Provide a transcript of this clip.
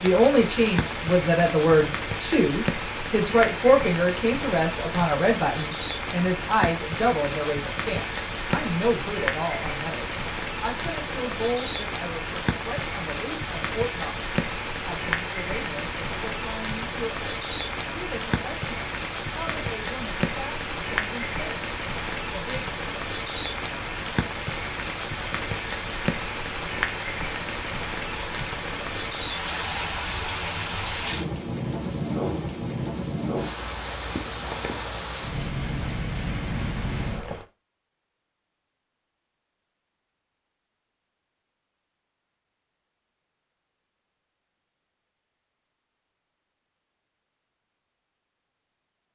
The only change was that at the word "to," his right forefinger came to rest upon a red button, and his eyes doubled the rate of scan. I'm no good at all on metals. I couldn't fill gold if I were put right on the roof of Fort Knox. I couldn't fill radium if it were flying me through a fist. He's a professional. Probably one of the fastest guns in space. The big...